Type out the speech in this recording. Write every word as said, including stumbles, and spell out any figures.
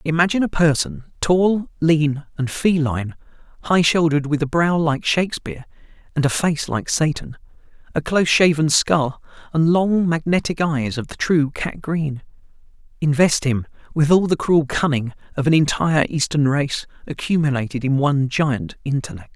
Imagine a person, tall, lean and feline, high-shouldered with a brow like Shakespeare and a face like Satan, a close-shaven skull and long magnetic eyes of the true cat green. Invest him with all the cruel cunning of an entire Eastern race accumulated in one giant intellect.